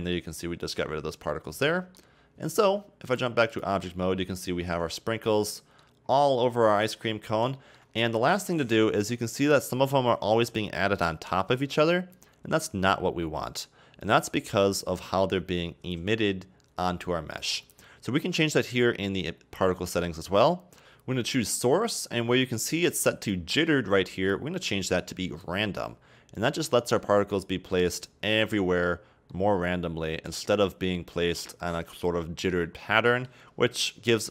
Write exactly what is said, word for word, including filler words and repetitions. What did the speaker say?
And there you can see we just got rid of those particles there. And so if I jump back to object mode, you can see we have our sprinkles all over our ice cream cone. And the last thing to do is you can see that some of them are always being added on top of each other. And that's not what we want. And that's because of how they're being emitted onto our mesh. So we can change that here in the particle settings as well. We're going to choose source, and where you can see it's set to jittered right here, we're going to change that to be random. And that just lets our particles be placed everywhere more randomly instead of being placed on a sort of jittered pattern, which gives